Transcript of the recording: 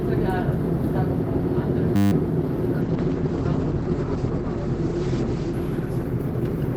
(no speech)